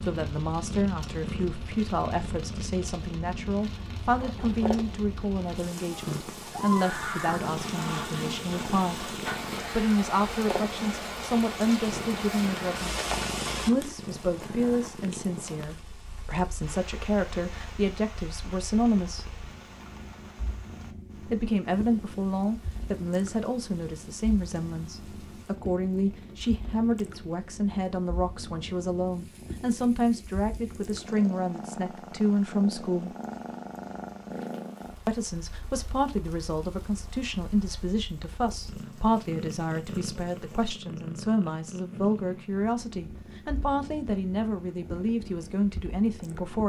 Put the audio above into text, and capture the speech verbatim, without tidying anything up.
so that the master, after a few futile efforts to say something natural, found it convenient to recall another engagement, and left without asking any permission reply. But in his after-reflections, somewhat unjustly giving regret, Mousse was both fearless and sincere. Perhaps in such a character, the adjectives were synonymous. It became evident before long that Mliss had also noticed the same resemblance. Accordingly, she hammered its waxen head on the rocks when she was alone, and sometimes dragged it with a string round its neck to and from school. Reticence was partly the result of a constitutional indisposition to fuss, partly a desire to be spared the questions and surmises of vulgar curiosity, and partly that he never really believed he was going to do anything before